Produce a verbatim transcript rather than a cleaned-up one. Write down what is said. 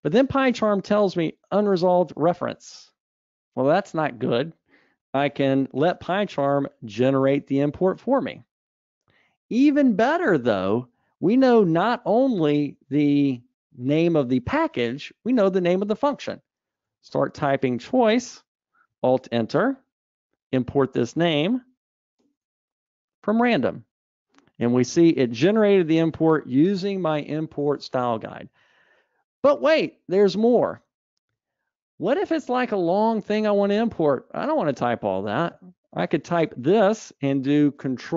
But then PyCharm tells me unresolved reference. Well, that's not good. I can let PyCharm generate the import for me. Even better though, we know not only the name of the package, we know the name of the function. Start typing choice, Alt Enter, import this name from random. And we see it generated the import using my import style guide. But wait, there's more. What if it's like a long thing I want to import? I don't want to type all that. I could type this and do control